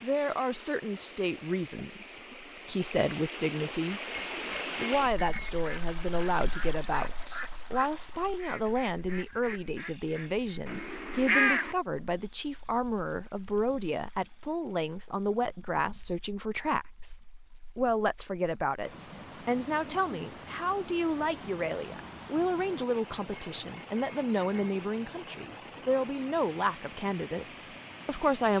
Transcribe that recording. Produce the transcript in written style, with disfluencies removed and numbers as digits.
There are certain state reasons, he said with dignity, why that story has been allowed to get about. While spying out the land in the early days of the invasion, he had been discovered by the chief armorer of Barodia at full length on the wet grass searching for tracks. Well, let's forget about it. And now tell me, how do you like Euralia? We'll arrange a little competition and let them know in the neighboring countries. There'll be no lack of candidates. Of course, I am